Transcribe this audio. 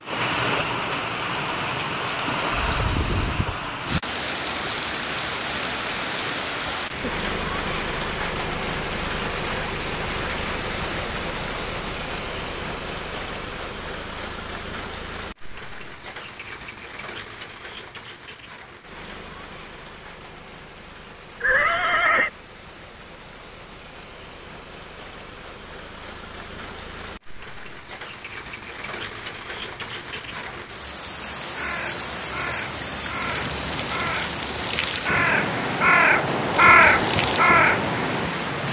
(no speech)